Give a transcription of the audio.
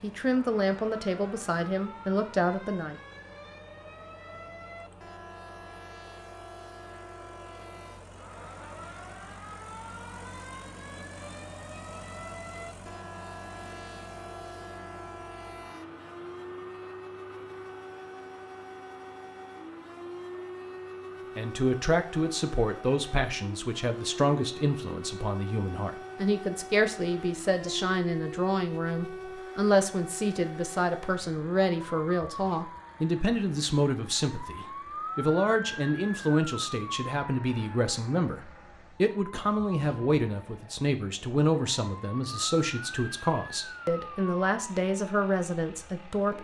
He trimmed the lamp on the table beside him and looked out at the night. And to attract to its support those passions which have the strongest influence upon the human heart. And he could scarcely be said to shine in a drawing room, unless when seated beside a person ready for real talk. Independent of this motive of sympathy, if a large and influential state should happen to be the aggressing member, it would commonly have weight enough with its neighbors to win over some of them as associates to its cause. In the last days of her residence at Thorpe